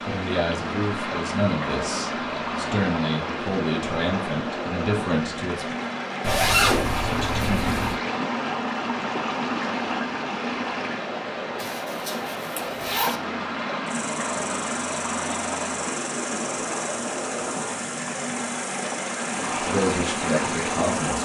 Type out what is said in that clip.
In the eyes of Ruth was none of this, sternly, wholly triumphant, and indifferent to its... Those which connect the cosmos